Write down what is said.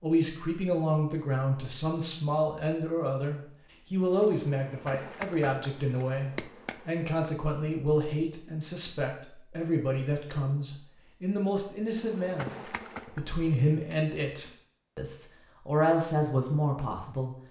always creeping along the ground to some small end or other. He will always magnify every object in the way, and consequently will hate and suspect everybody that comes in the most innocent manner between him and it. Or else, as was more possible,